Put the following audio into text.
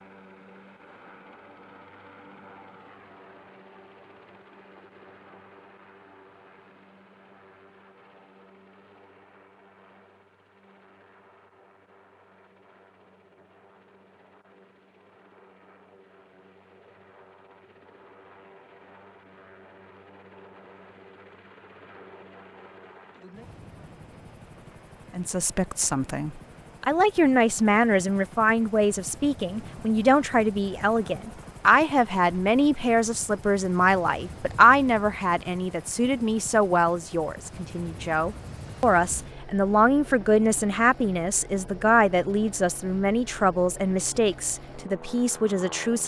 And suspects something. I like your nice manners and refined ways of speaking when you don't try to be elegant. I have had many pairs of slippers in my life, but I never had any that suited me so well as yours, continued Joe. For us, and the longing for goodness and happiness is the guide that leads us through many troubles and mistakes to the peace which is a true